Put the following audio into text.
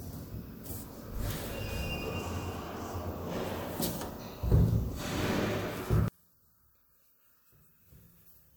(no speech)